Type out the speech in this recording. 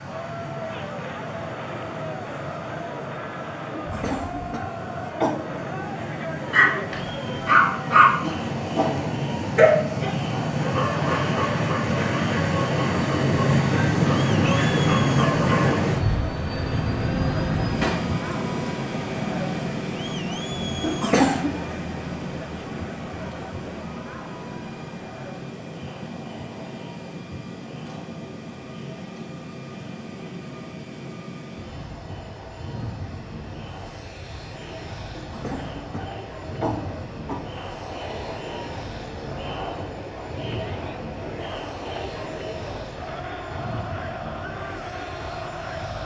(no speech)